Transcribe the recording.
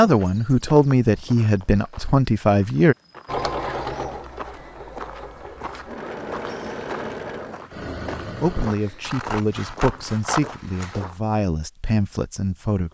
another one who told me that he had been 25 years. Openly of cheap religious books and secretly of the vilest pamphlets and photographs.